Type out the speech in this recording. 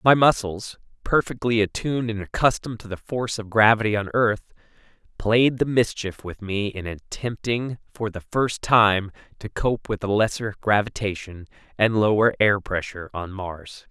My muscles, perfectly attuned and accustomed to the force of gravity on Earth, played the mischief with me in attempting for the first time to cope with the lesser gravitation and lower air pressure on Mars.